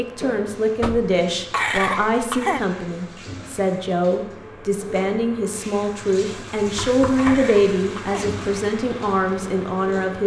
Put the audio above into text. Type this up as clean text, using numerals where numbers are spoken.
Take turns licking the dish while I see company, said Joe, disbanding his small troop and shouldering the baby as if presenting arms in honor of his